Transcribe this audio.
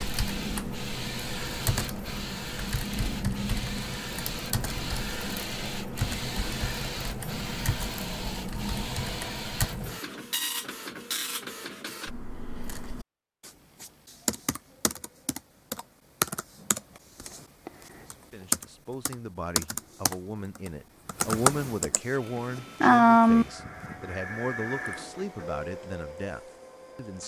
Disposing the body of a woman in it. A woman with a careworn face that had more the look of sleep about it than of death.